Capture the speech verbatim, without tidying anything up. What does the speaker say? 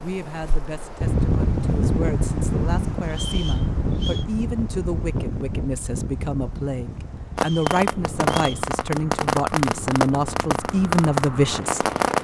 We have had the best testimony to his word since the last Quaresima, for even to the wicked, wickedness has become a plague, and the ripeness of vice is turning to rottenness in the nostrils even of the vicious.